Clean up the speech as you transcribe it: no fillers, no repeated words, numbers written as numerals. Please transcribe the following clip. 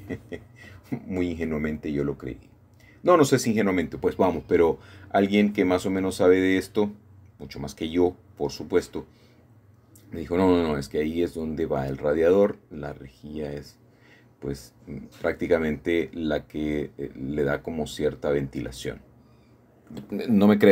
Muy ingenuamente yo lo creí. No sé si ingenuamente, pues vamos, pero alguien que más o menos sabe de esto, mucho más que yo, por supuesto, me dijo, no, es que ahí es donde va el radiador, la rejilla es pues prácticamente la que le da como cierta ventilación. No me crean.